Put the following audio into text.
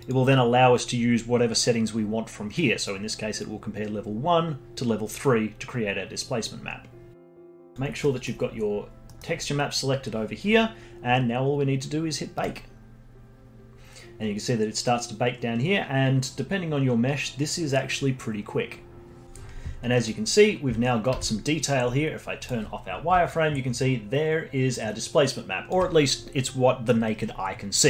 it will then allow us to use whatever settings we want from here. So in this case, it will compare level 1 to level 3 to create our displacement map. Make sure that you've got your texture map selected over here, and now all we need to do is hit bake. And you can see that it starts to bake down here, and depending on your mesh, this is actually pretty quick. And as you can see, we've now got some detail here. If I turn off our wireframe, you can see there is our displacement map, or at least it's what the naked eye can see.